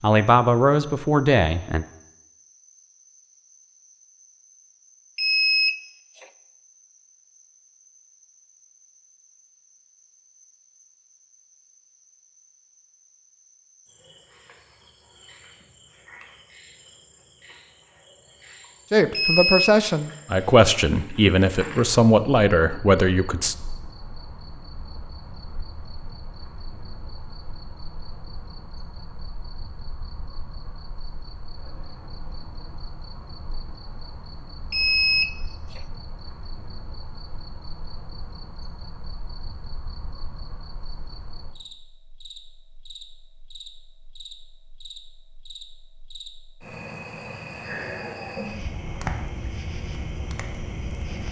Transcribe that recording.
Ali Baba rose before day and shape for the procession. I question, even if it were somewhat lighter, whether you could...